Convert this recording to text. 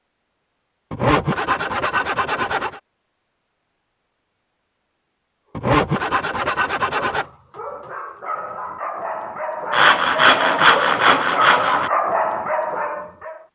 (no speech)